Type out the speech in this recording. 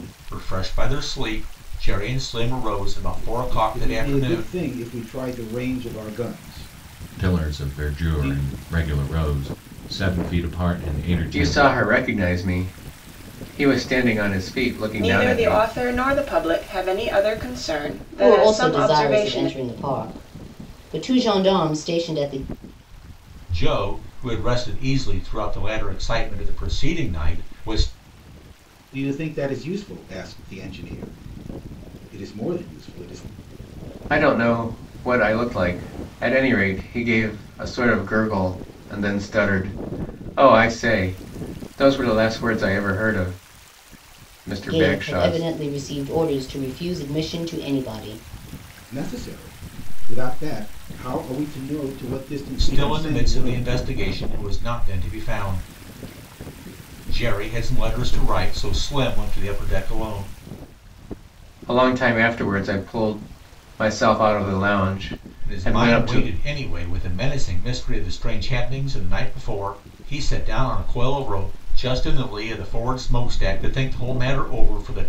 Refreshed by their sleep, Jerry and Slim arose about 4 o'clock that afternoon. It would be a good thing if we tried the range of our guns. Pillars of verdure in regular rows, 7 feet apart and 8 or 10. You saw her recognize me. He was standing on his feet, looking down at me. Neither the author nor the public have any other concern than some observation. Entering the park. The 2 gendarmes stationed at the... Joe, who had rested easily throughout the latter excitement of the preceding night, was... Do you think that is useful? Asked the engineer. It is more than useful, it is... I don't know what I looked like. At any rate, he gave a sort of gurgle and then stuttered. Oh, I say. Those were the last words I ever heard of Mr. Bagshot. Had evidently received orders to refuse admission to anybody. Necessary. Without that, how are we to know to what distance... Still in the midst of the investigation, it was not then to be found. Jerry had some letters to write, so Slim went to the upper deck alone. A long time afterwards, I pulled myself out of the lounge. His mind waited anyway with the menacing mystery of the strange happenings of the night before. He sat down on a coil of rope just in the lee of the forward smokestack to think the whole matter over for the